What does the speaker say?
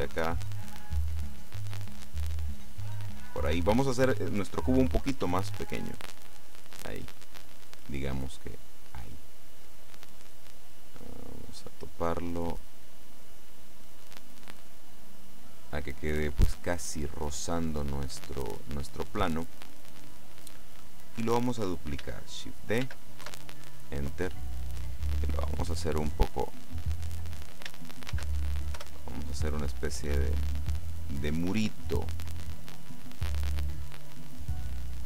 acá. Por ahí. Vamos a hacer nuestro cubo un poquito más pequeño. Ahí. Digamos que ahí. Vamos a toparlo. A que quede pues casi rozando nuestro plano. Y lo vamos a duplicar. Shift D. Enter. Y lo vamos a hacer un poco. Vamos a hacer una especie de murito.